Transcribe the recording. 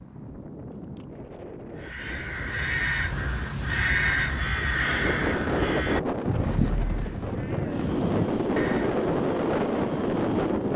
(no speech)